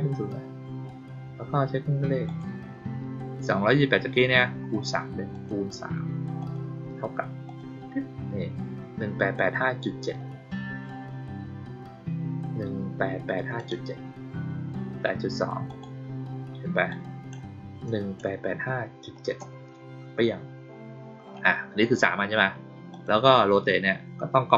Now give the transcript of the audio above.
ไม่สุดเลยแล้วก็ใช้เครื่องเลข228จากกี้เนี่ยคูณ3เลยคูณ3เท่ากับนี่1885.7 8.2 เห็นปะ1885.7 ไปอย่างอันนี้คือ3อันใช่ไหมแล้วก็โรเตทเนี่ยก็ต้อง